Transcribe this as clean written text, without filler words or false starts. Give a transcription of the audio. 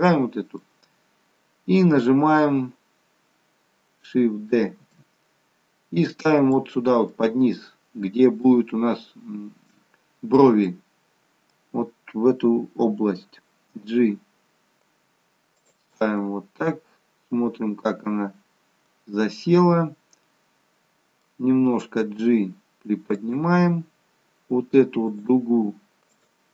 Вот эту. И нажимаем Shift-D. И ставим вот сюда, вот под низ, где будет у нас брови. Вот в эту область. G. Ставим вот так. Смотрим, как она засела. Немножко G приподнимаем. Вот эту вот дугу